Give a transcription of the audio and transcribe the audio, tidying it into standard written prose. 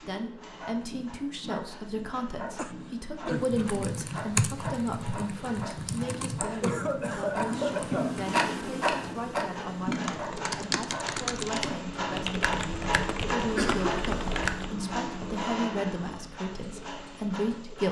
Then, emptying 2 shells of their contents, he took the wooden boards and propped them up in front to make his barrier. Then he placed his right hand on my hand and asked for a blessing to rest upon me. It was Guild Cook, in spite of the heavy red damask curtains, and breathed guilt.